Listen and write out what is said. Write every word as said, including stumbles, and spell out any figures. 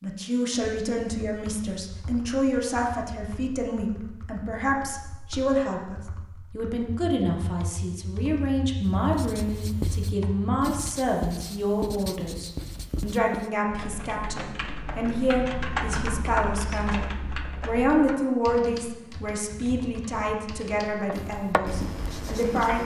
But you shall return to your mistress, and throw yourself at her feet and weep, and perhaps she will help us. You had been good enough, I see, to rearrange my room to give my servants your orders. Dragging up his capture, and here is his gallows bundle, whereon the two worthies were speedily tied together by the elbows, and departed